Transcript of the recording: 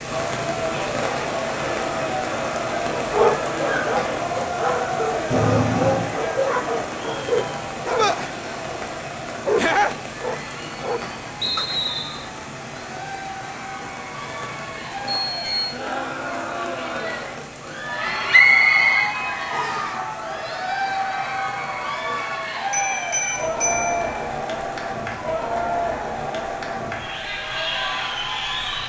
(no speech)